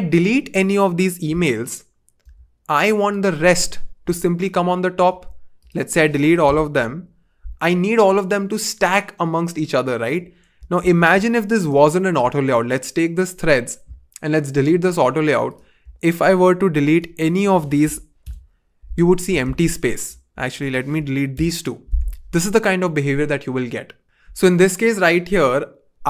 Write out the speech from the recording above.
delete any of these emails, I want the rest to simply come on the top. Let's say I delete all of them. I need all of them to stack amongst each other, right? Now imagine if this wasn't an auto layout. Let's take this threads and let's delete this auto layout. If I were to delete any of these, you would see empty space. Actually, let me delete these two. This is the kind of behavior that you will get. So in this case right here,